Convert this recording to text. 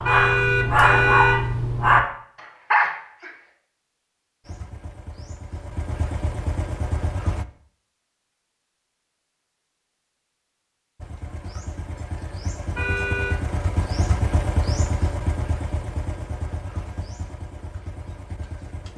(no speech)